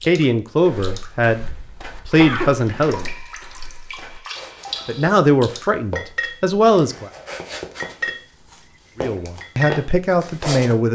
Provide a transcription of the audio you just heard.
Katie and Clover had played Cousin Helen, but now they were frightened as well as glad. Real one. I had to pick out the tomato with